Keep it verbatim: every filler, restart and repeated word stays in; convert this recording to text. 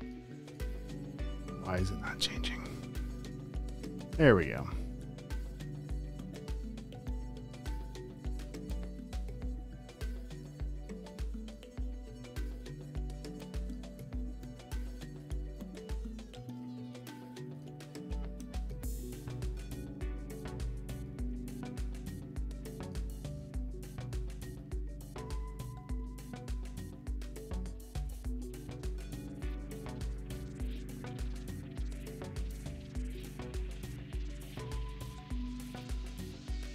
Why is it not changing? There we go.